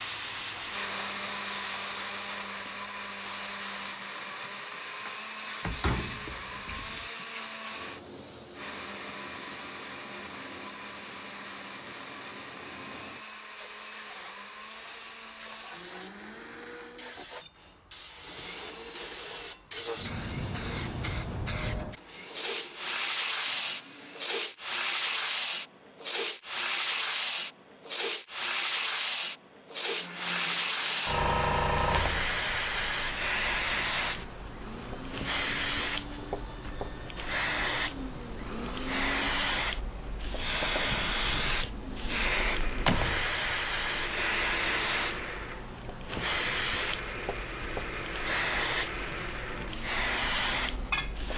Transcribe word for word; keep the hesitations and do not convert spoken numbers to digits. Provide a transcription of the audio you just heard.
(no speech)